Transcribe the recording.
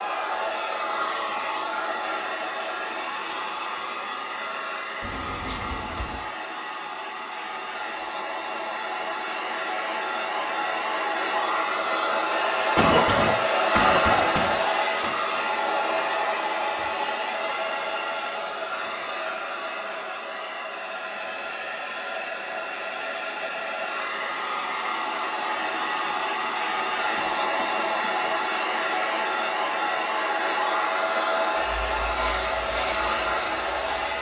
(no speech)